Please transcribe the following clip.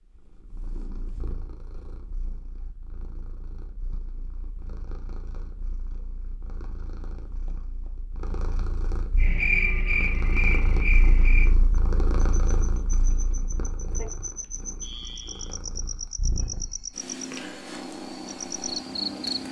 (no speech)